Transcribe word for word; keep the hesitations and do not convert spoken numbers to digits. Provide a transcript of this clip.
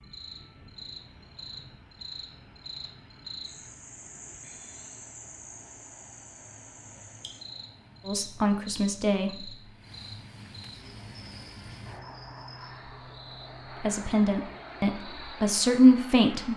On Christmas Day as a pendant, a certain faint